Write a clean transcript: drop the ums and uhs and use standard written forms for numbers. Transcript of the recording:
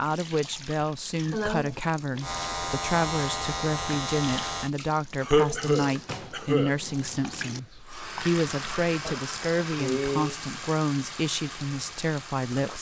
out of which Belle soon cut a cavern. The travelers took refuge in it, and the doctor passed the night in nursing Simpson. He was a prey to the scurvy, and constant groans issued from his terrified lips.